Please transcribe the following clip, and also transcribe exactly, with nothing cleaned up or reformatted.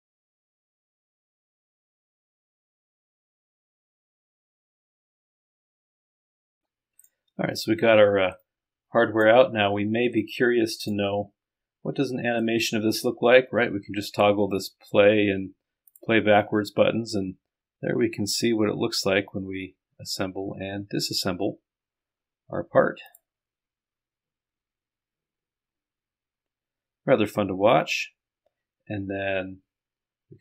All right, so we got our uh, hardware out now. We may be curious to know, what does an animation of this look like, right? We can just toggle this play and play backwards buttons, and there we can see what it looks like when we assemble and disassemble our part. Rather fun to watch. And then we